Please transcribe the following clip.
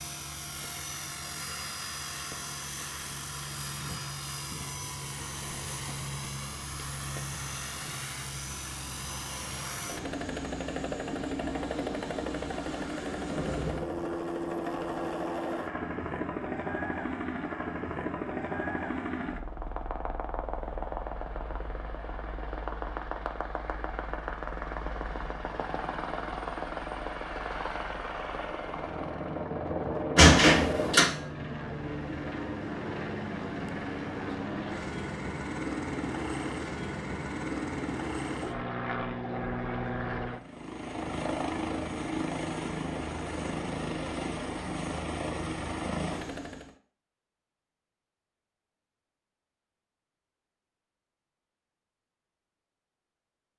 (no speech)